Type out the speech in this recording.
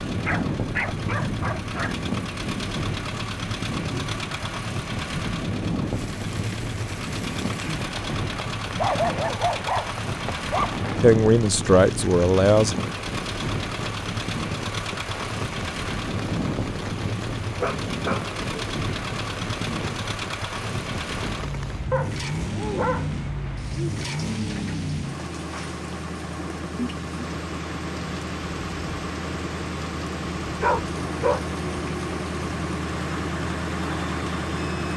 King remonstrates or allows him.